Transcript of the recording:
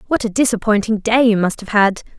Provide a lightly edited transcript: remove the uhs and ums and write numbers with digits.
What a disappointing day you must have had.